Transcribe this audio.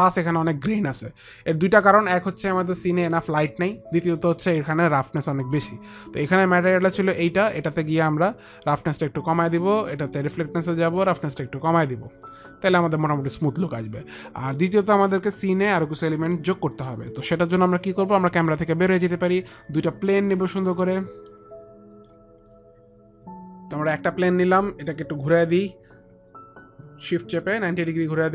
Plus এখানে অনেক grain আছে। এর দুইটা কারণ, এক হচ্ছে আমাদের সিনে এনাফ লাইট নেই, দ্বিতীয়ত হচ্ছে এখানে রাফনেস অনেক বেশি। তো এখানে ম্যাটেরিয়ালটা ছিল এইটা, এটাতে গিয়ে আমরা রাফনেসটা একটু কমায় দিব, এটাতে রিফ্লেক্টেন্সে যাব, রাফনেসটা একটু কমায় দিব, তাহলে আমাদের মোটামুটি স্মুথ লুক আসবে। আর দ্বিতীয়ত আমাদেরকে সিনে আরও কিছু এলিমেন্ট যোগ করতে হবে। তো সেটার জন্য আমরা কী করবো, আমরা ক্যামেরা থেকে বের হয়ে যেতে পারি, দুইটা প্লেন নেব সুন্দর করে। তো আমরা একটা প্লেন নিলাম, এটাকে একটু ঘুরে দিই, শিফট চেপে 90 ডিগ্রি ঘুরে